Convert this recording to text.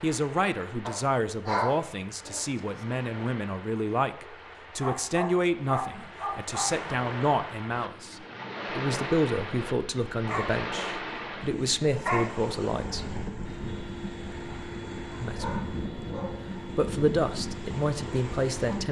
He is a writer who desires above all things to see what men and women are really like, to extenuate nothing, and to set down naught in malice. It was the builder who thought to look under the bench, but it was Smith who had brought a light. Metal. But for the dust, it might have been placed there